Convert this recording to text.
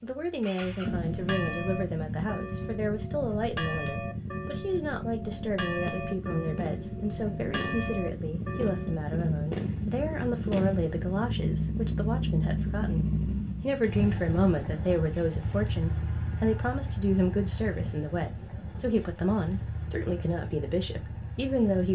The worthy man was inclined to ring and deliver them at the house, for there was still a light in the window, but he did not like disturbing the other people in their beds, and so very considerately he left the matter alone. There on the floor lay the goloshes, which the watchman had forgotten. He never dreamed for a moment that they were those of Fortune, and they promised to do him good service in the wet, so he put them on. Certainly could not be the bishop, even though he